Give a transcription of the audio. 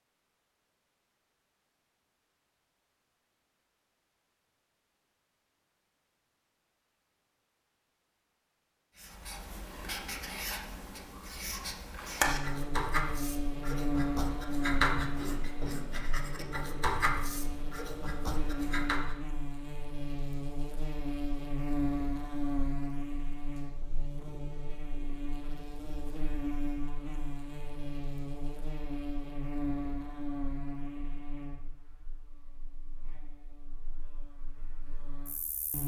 (no speech)